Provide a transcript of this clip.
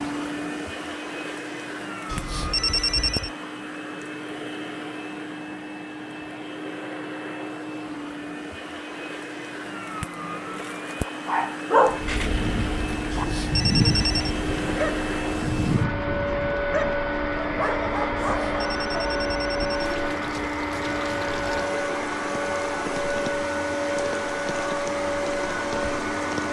(no speech)